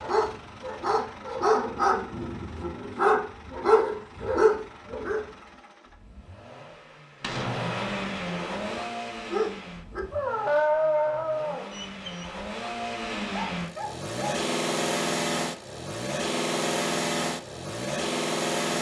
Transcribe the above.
(no speech)